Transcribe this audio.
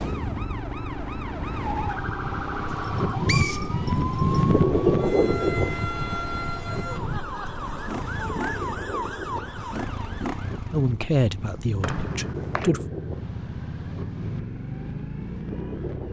No one cared about the old picture. Good